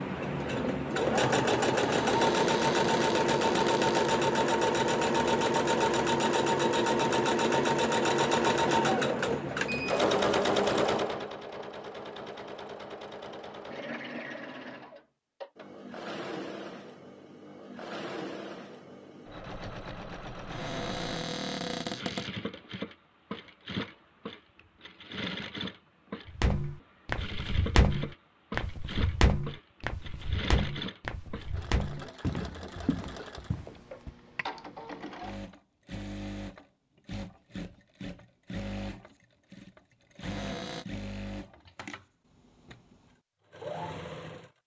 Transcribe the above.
(no speech)